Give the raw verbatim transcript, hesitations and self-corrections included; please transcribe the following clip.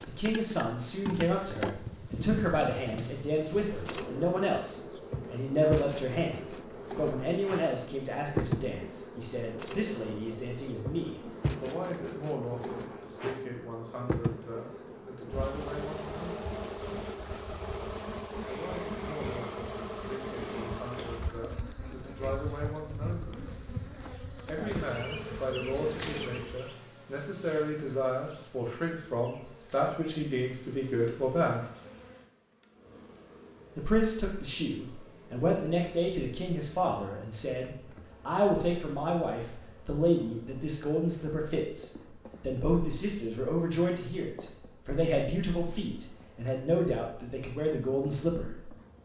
The king's son soon came up to her, and took her by the hand, and danced with her, and no one else, and he never left her hand. But when anyone else came to ask her to dance, he said, "This lady is dancing with me." But why is it more lawful to stick it one's hundred birth than to drive away one's hundred? But why is it more lawful to stick it one's hundred birth than to drive away one's ninety? Every man, by the laws of his nature, necessarily desires or shrinks from that which he deems to be good or bad. The prince took the shoe, and went the next day to the king his father, and said, "I will take for my wife the lady that this golden slipper fits." Then both the sisters were overjoyed to hear it, for they had beautiful feet, and had no doubt that they could wear the golden slipper.